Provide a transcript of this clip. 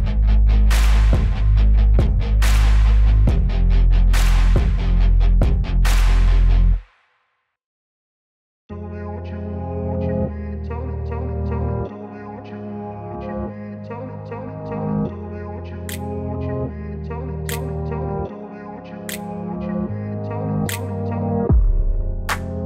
(no speech)